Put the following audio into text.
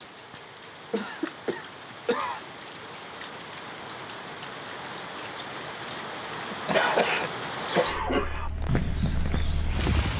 (no speech)